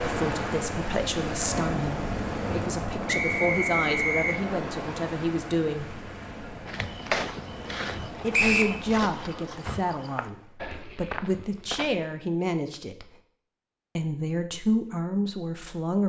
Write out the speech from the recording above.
The thought of this perpetually stung him. It was a picture before his eyes wherever he went or whatever he was doing. It was a job to get the saddle on, but with the chair he managed it. And their 2 arms were flung